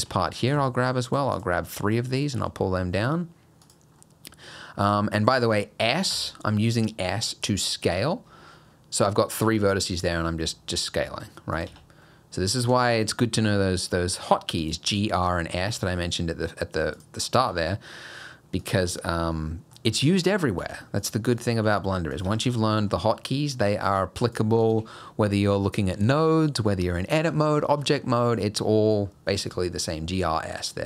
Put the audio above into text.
part here I'll grab as well. I'll grab 3 of these and I'll pull them down. And by the way, S, I'm using S to scale. So I've got 3 vertices there and I'm just scaling, right? So this is why it's good to know those hotkeys, G, R, and S that I mentioned at the start there, because it's used everywhere. That's the good thing about Blender, is once you've learned the hotkeys, they are applicable whether you're looking at nodes, whether you're in edit mode, object mode, it's all basically the same, GRS there.